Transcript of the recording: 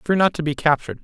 for not to be captured.